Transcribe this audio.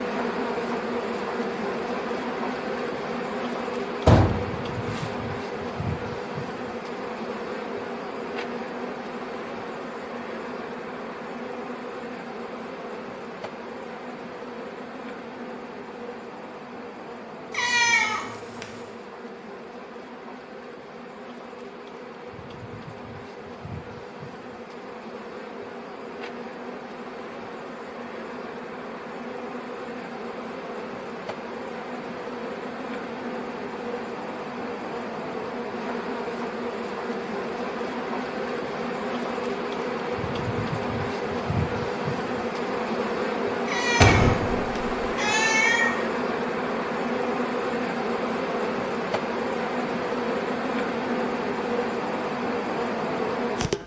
(no speech)